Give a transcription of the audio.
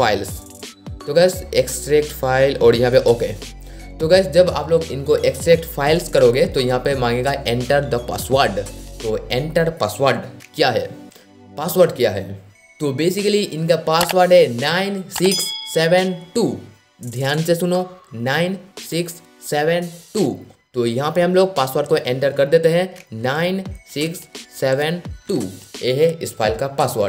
Files. तो guys extract file और यहाँ पे ओके। तो गाइस जब आप लोग इनको एक्सट्रैक्ट फाइल्स करोगे तो यहाँ पे मांगेगा एंटर द पासवर्ड। तो एंटर पासवर्ड क्या है, पासवर्ड क्या है? तो बेसिकली इनका पासवर्ड है 9672। ध्यान से सुनो 9672। तो यहाँ पे हम लोग पासवर्ड को एंटर कर देते हैं 9672। ये है इस फाइल का पासवर्ड।